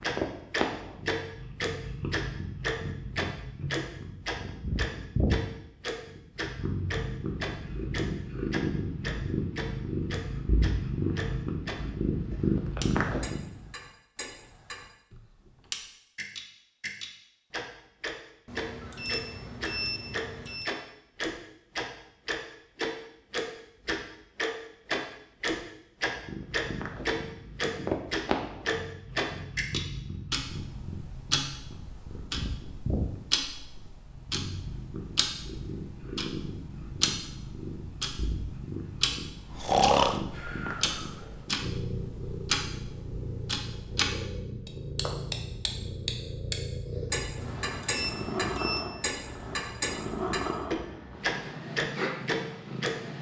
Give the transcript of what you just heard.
(no speech)